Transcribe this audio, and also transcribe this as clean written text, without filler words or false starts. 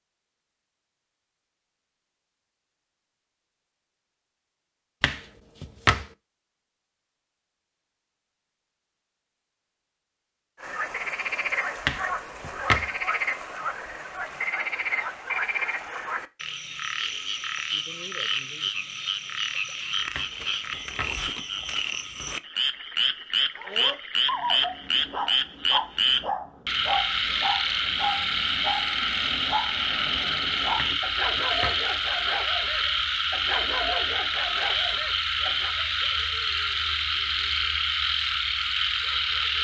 (no speech)